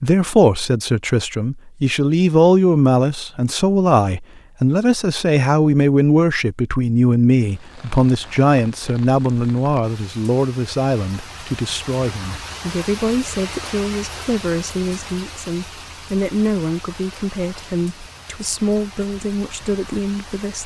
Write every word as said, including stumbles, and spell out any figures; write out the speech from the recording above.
"Therefore," said Sir Tristram, "ye shall leave all your malice, and so will I, and let us essay how we may win worship between you and me upon this giant Sir Nabon le Noir that is lord of this island, to destroy him." And everybody said that he was as clever as he was handsome, and that no one could be compared to him. To a small building which stood at the end of the vista